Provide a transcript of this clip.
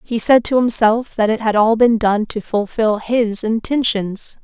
He said to himself that it had all been done to fulfill his intentions.